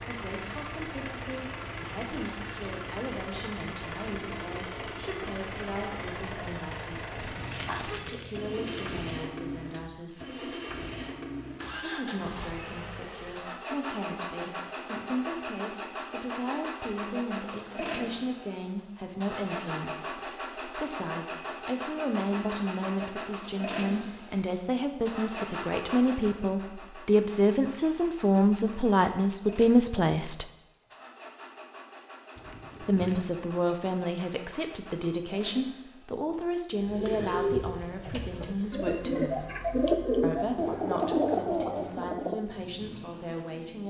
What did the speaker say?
A graceful simplicity that had the mixture of elevation and towering detail should characterize all Zen artists, particularly female Zen artists. This is not very conspicuous, nor can it be, since in this case the desire of pleasing and the expectation of gain have no influence. Besides, as we remain but a moment with these gentlemen, and as they have business with a great many people, the observances and forms of politeness would be misplaced. The members of the royal family have accepted the dedication. The author is generally allowed the honour of presenting his work to them. Moreover, not to exhibit any signs of impatience while they are waiting